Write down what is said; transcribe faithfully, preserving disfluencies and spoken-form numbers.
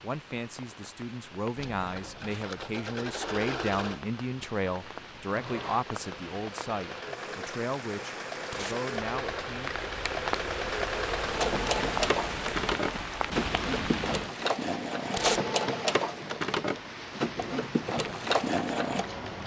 One fancies the student's roving eyes may have occasionally strayed down the Indian Trail directly opposite the old site, a trail which, although now attained